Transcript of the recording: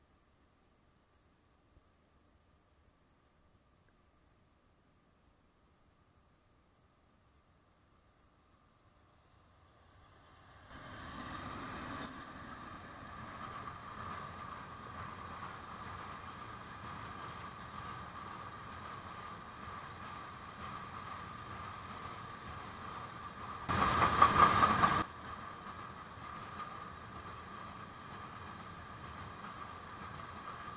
(no speech)